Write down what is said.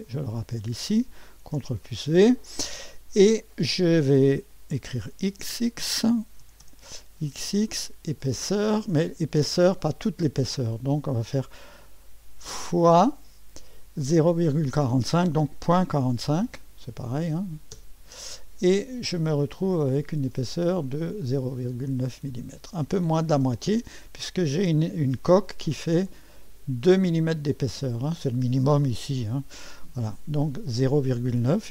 je le rappelle ici, CTRL+V, et je vais écrire XX, épaisseur, mais épaisseur, pas toute l'épaisseur, donc on va faire fois 0,45, donc 0,45, c'est pareil, hein, et je me retrouve avec une épaisseur de 0,9 mm, un peu moins de la moitié, puisque j'ai une coque qui fait 2 mm d'épaisseur, hein, c'est le minimum ici, hein. Voilà, donc 0,9,